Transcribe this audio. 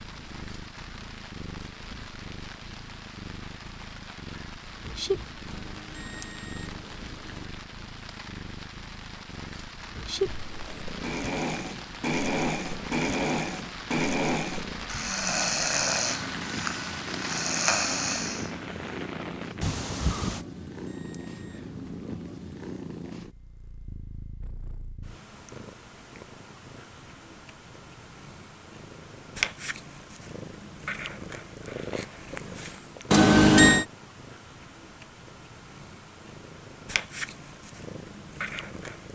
Sheep. Sheep.